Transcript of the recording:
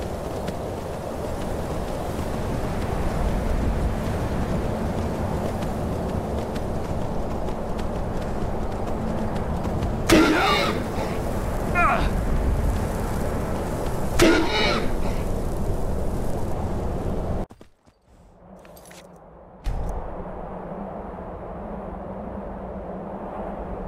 (no speech)